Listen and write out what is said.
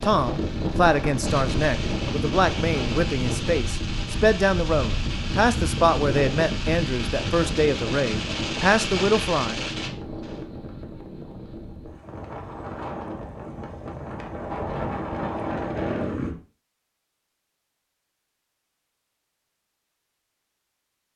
Tom, flat against Star's neck, with the black mane whipping his face, sped down the road, past the spot where they had met Andrews that first day of the raid, past the Widow Fry.